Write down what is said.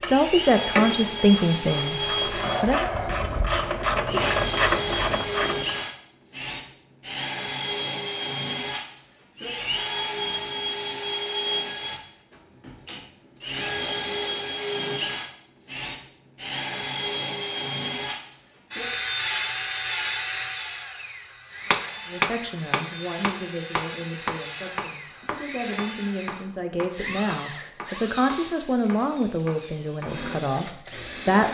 Self is that conscious thinking thing. Reflection of one individual, immaterial substance. This is evident in the instance I gave but now. If the consciousness went along with the little finger when it was cut off, that